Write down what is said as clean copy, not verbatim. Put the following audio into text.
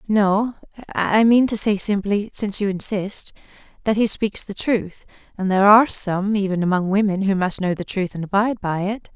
No, I mean to say simply, since you insist, that he speaks the truth, and there are some, even among women, who must know the truth and abide by it.